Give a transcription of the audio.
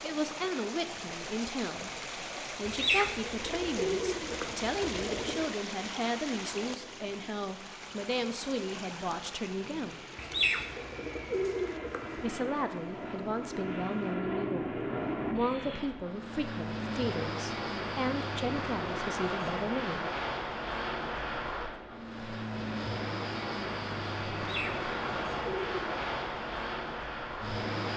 It was Anna Whitcomb in town, and she talked me for 20 minutes, telling me that children had the measles and how Madame Sweeney had botched her new gown. Mr. Ladley had once been well known in New York, among the people who frequent theaters, and Jenny Price was even better known.